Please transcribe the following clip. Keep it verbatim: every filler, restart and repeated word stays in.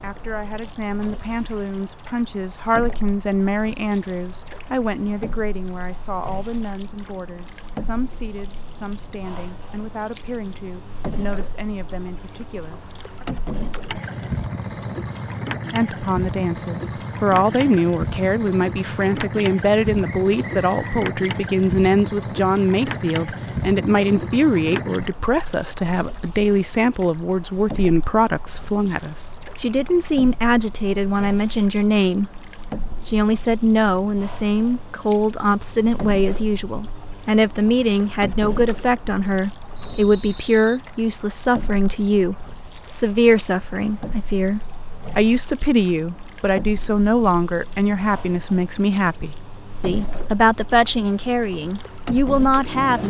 After I had examined the pantaloons, punches, harlequins, and merry andrews, I went near the grating where I saw all the nuns and boarders, some seated, some standing, and without appearing to notice any of them in particular, bent upon the dancers. For all they knew or cared, we might be frantically embedded in the belief that all poetry begins and ends with John Masefield, and it might infuriate or depress us to have a daily sample of Wordsworthian products flung at us. She didn't seem agitated when I mentioned your name. She only said no in the same cold, obstinate way as usual. And if the meeting had no good effect on her, it would be pure, useless suffering to you. Severe suffering, I fear. I used to pity you, but I do so no longer, and your happiness makes me happy. About the fetching and carrying, you will not have